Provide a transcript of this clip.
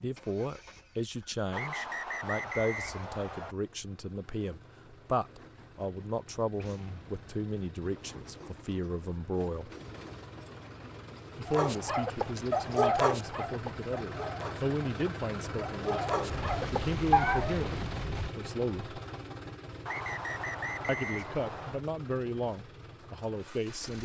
Therefore, as you change, make Davison take a direction to Nepean, but I would not trouble him with too many directions, for fear of embroil. He formed this speech with his lips many times before he could utter it, but when he did find spoken words for it, they came to him coherently, or slowly. Raggedly cut, but not very long, a hollow face, and